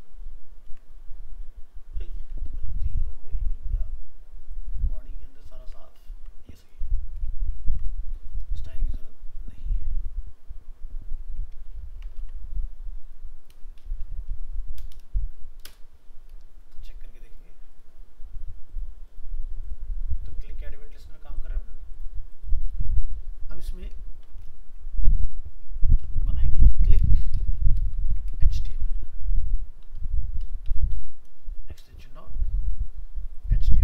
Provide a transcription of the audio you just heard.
Body के अंदर सारा साफ, ये सही है, स्टाइल की जरूरत नहीं है। चेक करके देखेंगे तो क्लिक एडिट लिस्टनर काम कर रहा है। अब इसमें बनाएंगे क्लिक HTML, extension.html।